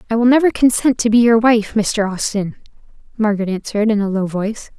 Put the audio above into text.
"I will never consent to be your wife, Mr. Austen," Margaret answered in a low voice.